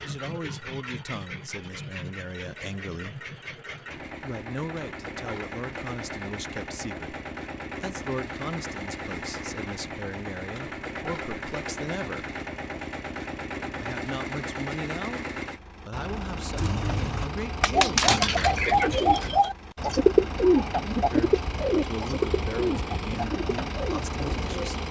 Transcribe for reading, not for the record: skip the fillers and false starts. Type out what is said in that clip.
"You should always hold your tongue," said Miss Berengaria, angrily. "You had no right to tell what Lord Conniston wished kept secret." "That's Lord Conniston's place," said Miss Berengaria, more perplexed than ever. "I have not much money now, but I will have some—a great deal some day." The Vicar, to a look of Beryl's pitying, ostentatious